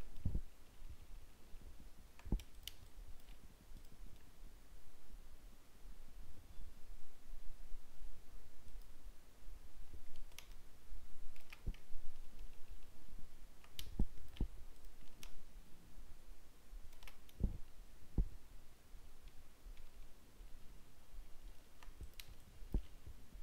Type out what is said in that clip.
(no speech)